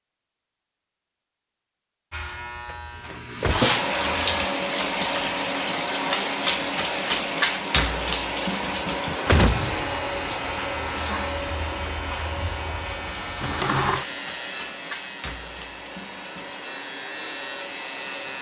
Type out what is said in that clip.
(no speech)